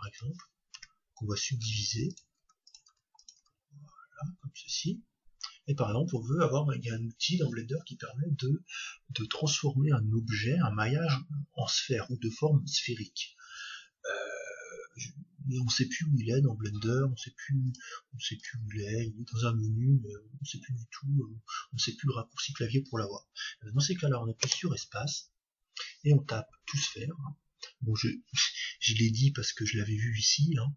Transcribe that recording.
par exemple, qu'on va subdiviser. Voilà, comme ceci. Et par exemple, on veut avoir, il y a un outil dans Blender qui permet de transformer un objet, un maillage en sphère ou de forme sphérique. Mais on ne sait plus où il est dans Blender, on ne sait plus où il est dans un menu, mais on ne sait plus du tout, on ne sait plus le raccourci clavier pour l'avoir. Dans ces cas-là, on appuie sur espace et on tape tout sphère. Bon, je l'ai dit parce que je l'avais vu ici, hein.